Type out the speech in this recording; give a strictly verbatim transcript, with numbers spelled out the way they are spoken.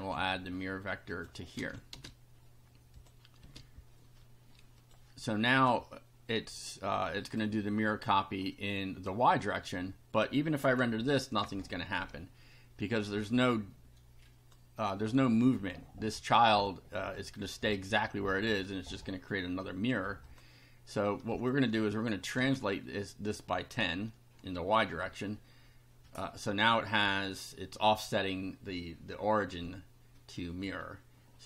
We'll add the mirror vector to here. So now it's uh, it's going to do the mirror copy in the Y direction, but even if I render this, nothing's going to happen because there's no uh, there's no movement. This child uh, is going to stay exactly where it is, and it's just going to create another mirror. So what we're going to do is we're going to translate this, this by ten in the Y direction. Uh, so now it has it's offsetting the the origin to mirror.